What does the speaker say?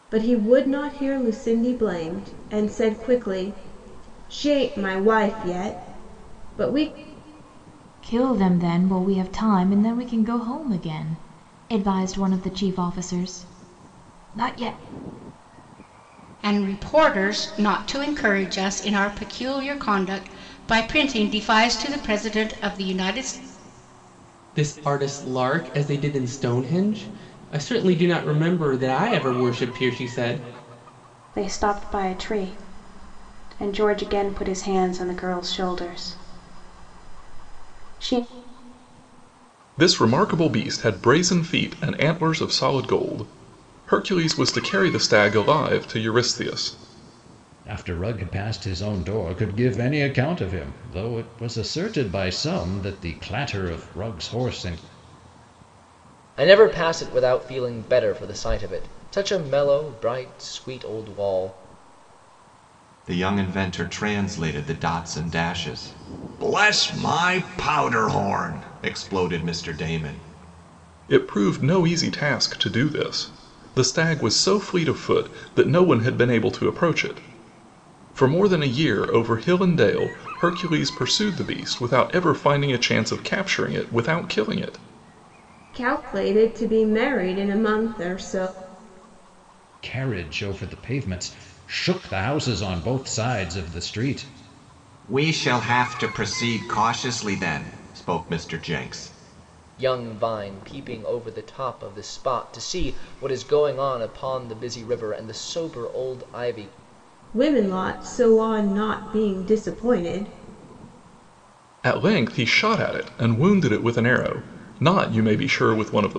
But he would not hear Lucindy blamed, and said quickly, "She ain't my wife yet, but we—" "Kill them then while we have time, and then we can go home again," advised one of the chief officers. "Not yet." "And reporters not to encourage us in our peculiar conduct by printing defies to the President of the United States." This artist's lark, as they did in Stonehenge? I certainly do not remember that I ever worshipped here, she said. They stopped by a tree, and George again put his hands on the girl's shoulders. This remarkable beast had brazen feet and antlers of solid gold. Hercules was to carry the stag alive to Eurystheus. After Rugg had passed his own door, could give any account of him, though it was asserted by some that the clatter of Rugg's horse and... I never pass it without feeling better for the sight of it. Such a mellow, bright, sweet old wall. The young inventor translated the dots and dashes. "Bless my powder horn!" exploded Mr. Damon. It proved no easy task to do this. The stag was so fleet of foot that no one had been able to approach it. For more than a year, over hill and dale, Hercules pursued the beast without ever finding a chance of capturing it without killing it. Calculated to be married in a month or so. Carriage over the pavements shook the houses on both sides of the street. "We shall have to proceed cautiously then," spoke Mr. Jenks. Young Vine peeping over the top of the spot to see what is going on upon the busy river, and the sober old ivy. Women lot so on not being disappointed. At length he shot at it and wounded it with an arrow, not, you may be sure, with one of the